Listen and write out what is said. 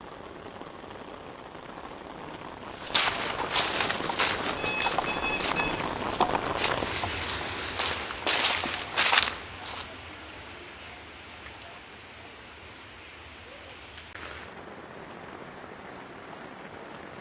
(no speech)